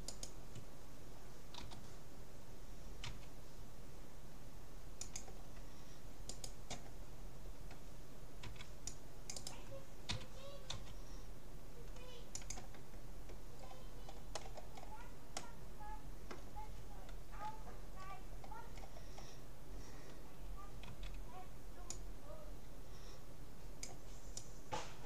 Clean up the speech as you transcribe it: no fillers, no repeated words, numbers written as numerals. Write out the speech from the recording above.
(no speech)